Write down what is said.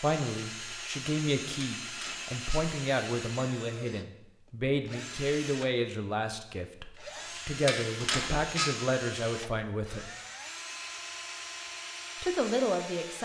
Finally, she gave me a key, and pointing out where the money lay hidden, bade me carry it away as her last gift, together with the package of letters I would find with her. Took a little of the excitement